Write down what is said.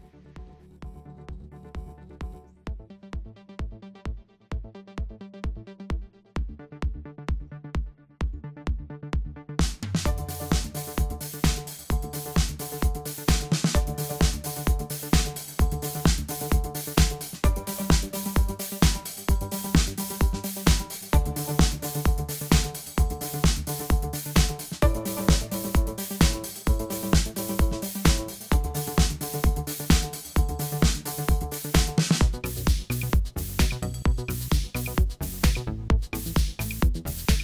(no speech)